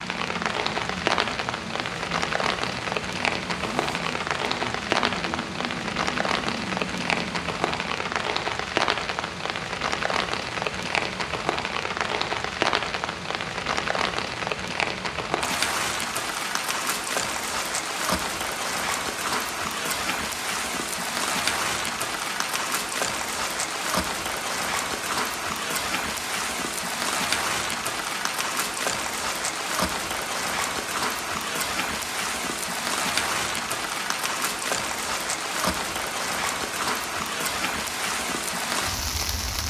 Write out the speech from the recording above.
(no speech)